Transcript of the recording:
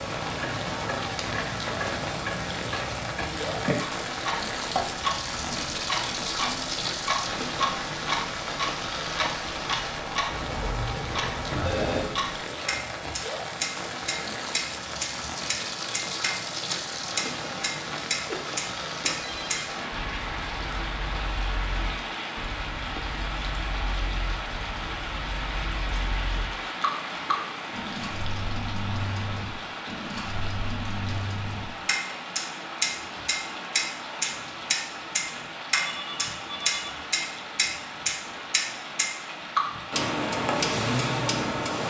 (no speech)